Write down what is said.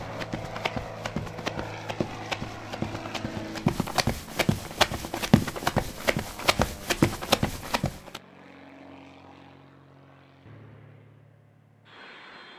(no speech)